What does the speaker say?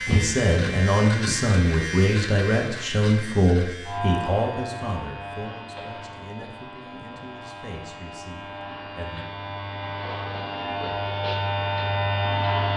He said, and on his Son with rays direct shone full, he all his Father full expressed ineffably into his face received.